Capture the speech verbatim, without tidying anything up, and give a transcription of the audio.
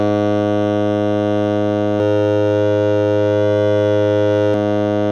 (no speech)